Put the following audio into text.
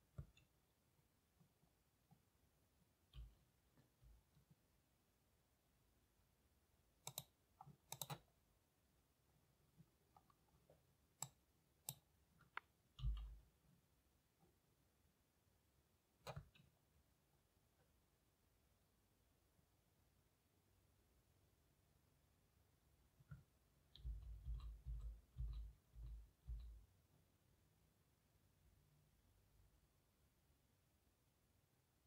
(no speech)